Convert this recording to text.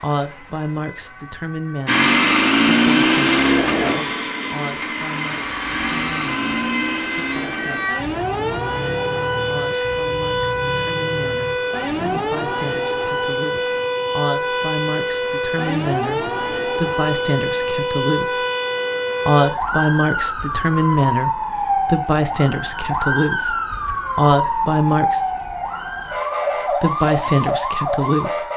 or by Mark's determined manner. The bystanders kept aloof. Awed by Mark's determined manner, the bystanders kept aloof. Awed by Mark's, the bystanders kept aloof.